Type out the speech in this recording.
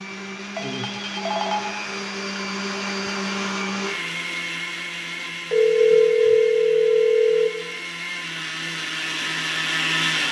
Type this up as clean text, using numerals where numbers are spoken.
(no speech)